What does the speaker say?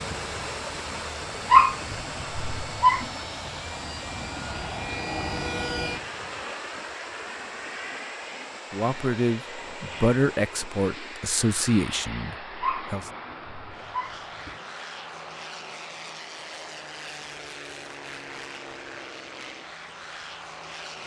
Cooperative Butter Export Association. Health.